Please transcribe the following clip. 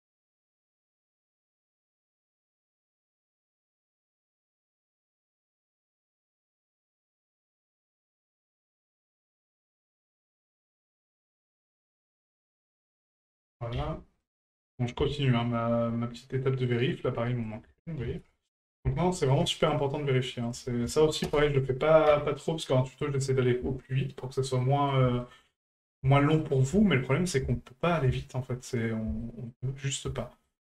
Voilà. Bon, je continue hein, ma petite étape de vérif. Là, pareil, il m'en manque une, vous voyez. Donc non, c'est vraiment super important de vérifier. Hein. Ça aussi, pareil, je le fais pas trop, parce qu'en tuto, j'essaie d'aller au plus vite pour que ça soit moins long pour vous. Mais le problème, c'est qu'on peut pas aller vite, en fait. On peut juste pas.